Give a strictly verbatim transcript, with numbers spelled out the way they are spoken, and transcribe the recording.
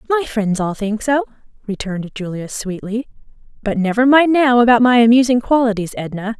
My friends all think so, returned Julia sweetly. But never mind now about my amusing qualities, Edna.